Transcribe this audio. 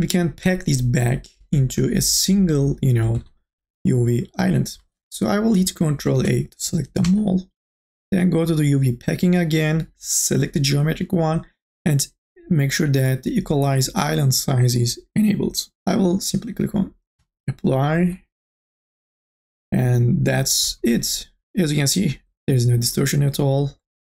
we can pack this back into a single, UV island. So I will hit Ctrl A to select them all. Then go to the UV packing again, select the geometric one, and make sure that the equalize island size is enabled. I will simply click on apply, and that's it. As you can see, there's no distortion at all.